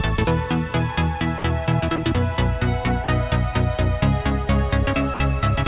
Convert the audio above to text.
(no speech)